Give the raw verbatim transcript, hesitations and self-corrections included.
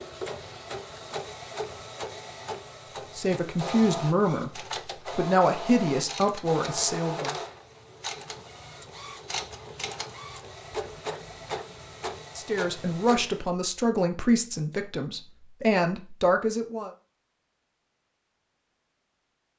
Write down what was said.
save a confused murmur, but now a hideous uproar assailed them. Stairs and rushed upon the struggling priests and victims, and, dark as it was,